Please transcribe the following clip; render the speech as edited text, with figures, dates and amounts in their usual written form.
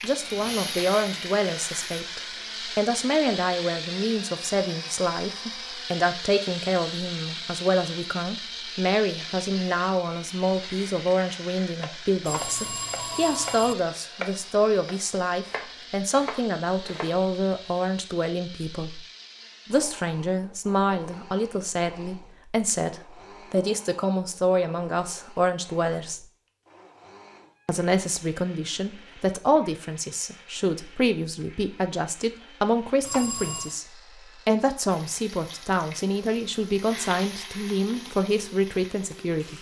just one of the Orange Dwellers escaped, and as Mary and I were the means of saving his life, and are taking care of him as well as we can, Mary has him now on a small piece of orange rind in a pillbox. He has told us the story of his life and something about the other orange-dwelling people. The stranger smiled a little sadly and said, "That is the common story among us orange-dwellers." As a necessary condition that all differences should previously be adjusted among Christian princes, and that some seaport towns in Italy should be consigned to him for his retreat and security.